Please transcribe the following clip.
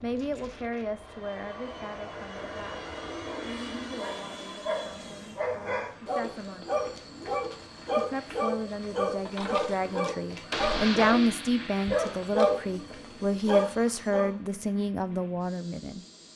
Maybe it will carry us to where every shadow comes at last. Maybe we will walk into the mountains. He crept forward under the gigantic dragon tree, and down the steep bank to the little creek where he had first heard the singing of the water midden.